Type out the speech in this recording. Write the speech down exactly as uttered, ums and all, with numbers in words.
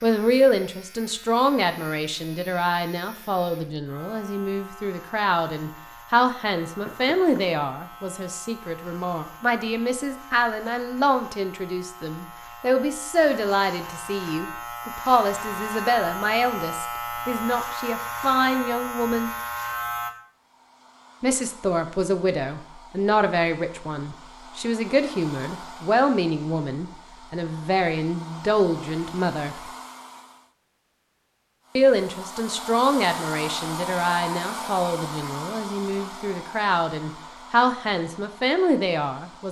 With real interest and strong admiration did her eye now follow the general as he moved through the crowd, and "How handsome a family they are," was her secret remark. "My dear Missus Allen, I long to introduce them. They will be so delighted to see you. The tallest is Isabella, my eldest. Is not she a fine young woman?" Missus Thorpe was a widow, and not a very rich one. She was a good-humoured, well-meaning woman, and a very indulgent mother. Real interest and strong admiration did her eye now follow the general as he moved through the crowd, and "How handsome a family they are," was